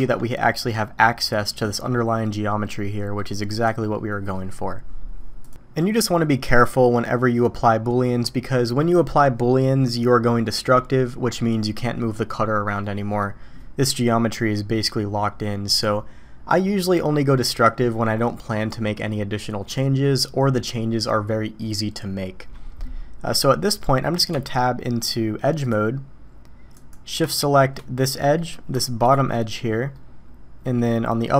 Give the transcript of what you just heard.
that we actually have access to this underlying geometry here, which is exactly what we were going for. And you just want to be careful whenever you apply booleans, because when you apply booleans you are going destructive, which means you can't move the cutter around anymore. This geometry is basically locked in, so I usually only go destructive when I don't plan to make any additional changes or the changes are very easy to make. So at this point I'm just going to tab into edge mode, shift select this edge, this bottom edge here, and then on the